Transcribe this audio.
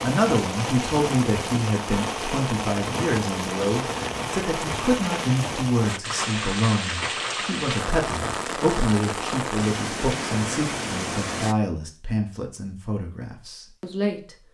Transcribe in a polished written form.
Another one, who told me that he had been 25 years on the road, said that he could not endure to sleep alone. He was a peddler, openly with cheap religious books and secretly with dialist pamphlets and photographs. It was late.